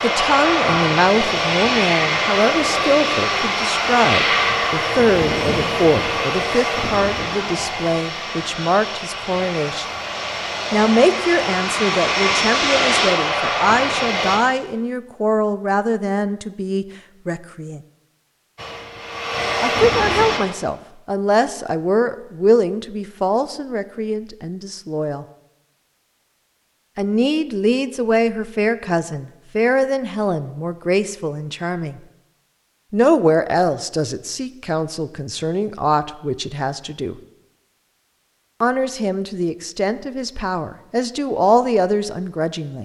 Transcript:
The tongue and the mouth of no man, however skillful, could describe the third or the fourth or the fifth part of the display which marked his coronation. Now make your answer that your champion is ready, for I shall die in your quarrel rather than to be recreant. I could not help myself, unless I were willing to be false and recreant and disloyal. A need leads away her fair cousin, fairer than Helen, more graceful and charming. Nowhere else does it seek counsel concerning aught which it has to do. Honors him to the extent of his power, as do all the others ungrudgingly.